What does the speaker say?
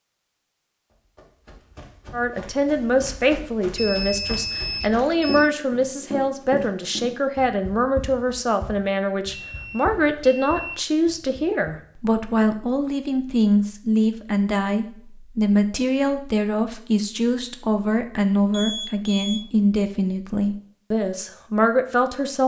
Hart attended most faithfully to her mistress, and only emerged from Mrs. Hale's bedroom to shake her head and murmur to herself in a manner which Margaret did not choose to hear: "But while all living things live and die, the material thereof is used over and over again indefinitely." This Margaret felt herself